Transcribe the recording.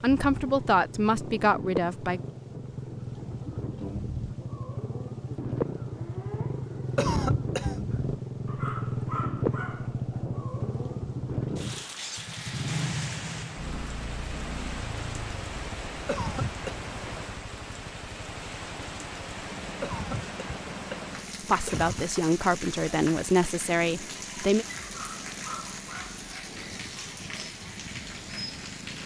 Uncomfortable thoughts must be got rid of by... Fuss about this young carpenter then was necessary. They